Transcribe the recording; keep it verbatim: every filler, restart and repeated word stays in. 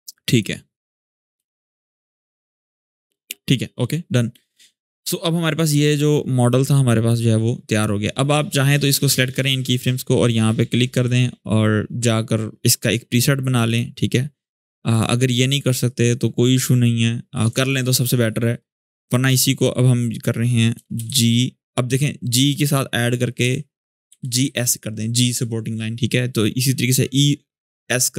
ठीक है ठीक है ओके डन। सो so, अब हमारे पास ये जो मॉडल था हमारे पास जो है वो तैयार हो गया। अब आप चाहें तो इसको सेलेक्ट करें इन की फ्रेम्स को और यहाँ पे क्लिक कर दें और जाकर इसका एक प्रीसेट बना लें। ठीक है आ, अगर ये नहीं कर सकते तो कोई इशू नहीं है, आ, कर लें तो सबसे बेटर है, वरना इसी को अब हम कर रहे हैं जी। अब देखें जी के साथ ऐड करके जी एस कर दें, जी सपोर्टिंग लाइन। ठीक है तो इसी तरीके से ई एस